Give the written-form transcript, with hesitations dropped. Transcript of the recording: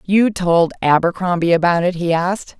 "You told Abercrombie about it?" he asked.